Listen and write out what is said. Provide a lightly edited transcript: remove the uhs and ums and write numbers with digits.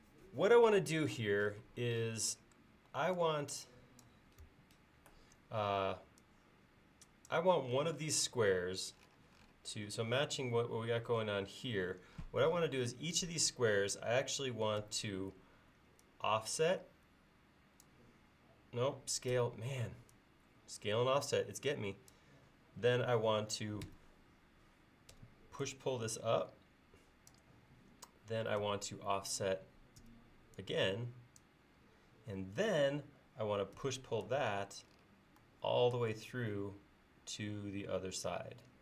What I want to do here is I want one of these squares to, so matching what we got going on here, what I want to do is each of these squares I actually want to offset. Nope, scale, man. Scale and offset, it's getting me. Then I want to push-pull this up. Then I want to offset again. And then I want to push-pull that all the way through to the other side.